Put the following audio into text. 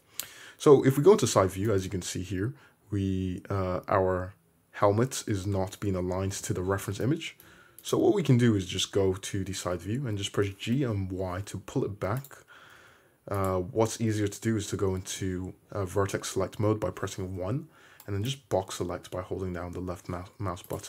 So if we go to side view, as you can see here, our helmet is not being aligned to the reference image. So what we can do is just go to the side view and just press G and Y to pull it back. What's easier to do is to go into vertex select mode by pressing 1, and then just box select by holding down the left mouse button.